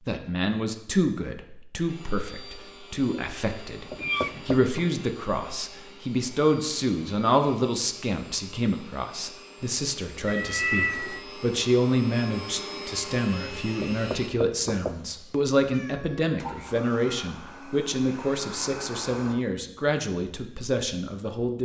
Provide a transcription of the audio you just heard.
That man was too good, too perfect, too affected. He refused the cross. He bestowed sous on all the little scamps he came across. The sister tried to speak, but she only managed to stammer a few inarticulate sounds. It was like an epidemic of veneration, which in the course of 6 or 7 years gradually took possession of the whole district.